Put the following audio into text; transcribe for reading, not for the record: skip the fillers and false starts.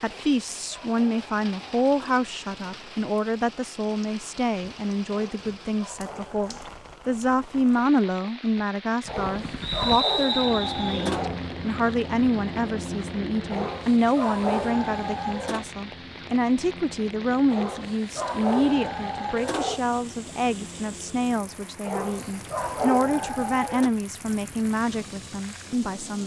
At feasts, one may find the whole house shut up, in order that the soul may stay and enjoy the good things set before it. The Zafi Manalo in Madagascar lock their doors when they eat, and hardly anyone ever sees them eating, and no one may drink out of the king's vessel. In antiquity, the Romans used immediately to break the shells of eggs and of snails which they had eaten, in order to prevent enemies from making magic with them, and by some